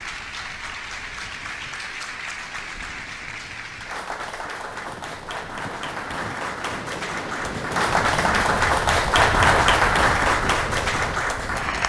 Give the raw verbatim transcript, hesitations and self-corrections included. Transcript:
(no speech)